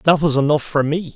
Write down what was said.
That was enough for me.